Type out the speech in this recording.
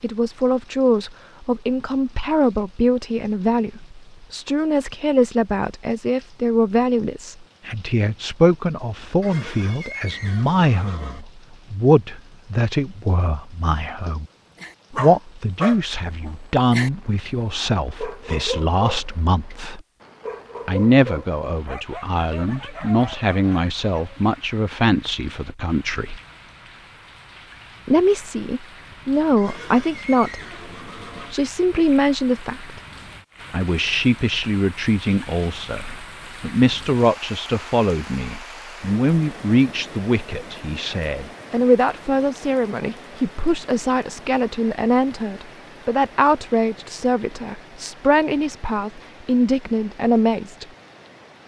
It was full of jewels of incomparable beauty and value, strewn as carelessly about as if they were valueless. And he had spoken of Thornfield as my home. Would that it were my home. What the deuce have you done with yourself this last month? I never go over to Ireland, not having myself much of a fancy for the country. Let me see. No, I think not. She simply mentioned the fact. I was sheepishly retreating also, but Mr. Rochester followed me, and when we reached the wicket, he said, and without further ceremony, he pushed aside a skeleton and entered. But that outraged servitor sprang in his path, indignant and amazed.